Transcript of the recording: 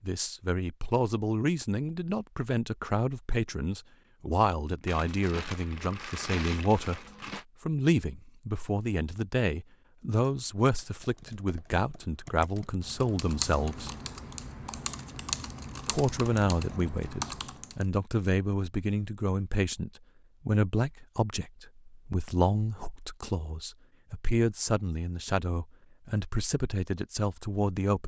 This very plausible reasoning did not prevent a crowd of patrons, wild at the idea of having drunk the saline water, from leaving before the end of the day. Those worst afflicted with gout and gravel consoled themselves. A quarter of an hour that we waited, and Dr. Weber was beginning to grow impatient, when a black object with long hooked claws appeared suddenly in the shadow and precipitated itself toward the open.